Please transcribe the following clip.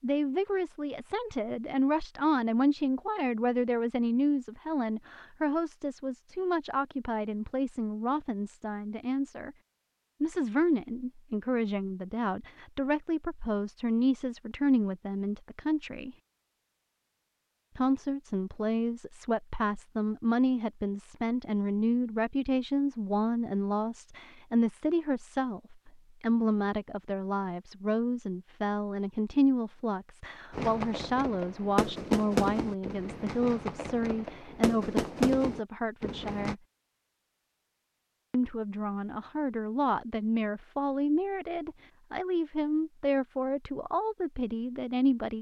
They vigorously assented and rushed on, and when she inquired whether there was any news of Helen, her hostess was too much occupied in placing Rothenstein to answer. Mrs. Vernon, encouraging the doubt, directly proposed her niece's returning with them into the country. Concerts and plays swept past them, money had been spent and renewed, reputations won and lost, and the city herself, emblematic of their lives, rose and fell in a continual flux, while her shallows washed more widely against the hills of Surrey and over the fields of Hertfordshire, seemed to have drawn a harder lot than mere folly merited. I leave him, therefore, to all the pity that anybody